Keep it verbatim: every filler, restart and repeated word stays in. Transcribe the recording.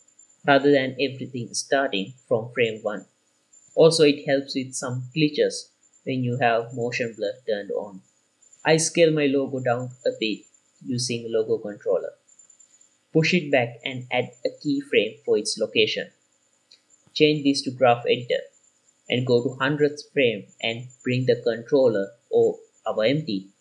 rather than everything starting from frame one. Also, it helps with some glitches when you have motion blur turned on. I scale my logo down a bit using logo controller. Push it back and add a keyframe for its location. Change this to graph editor and go to hundredth frame and bring the controller or our M T